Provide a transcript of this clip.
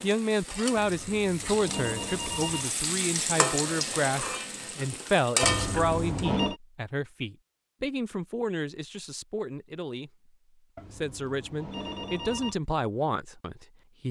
The young man threw out his hands towards her, tripped over the 3-inch-high border of grass, and fell in a sprawling heap at her feet. Begging from foreigners is just a sport in Italy, said Sir Richmond. It doesn't imply want.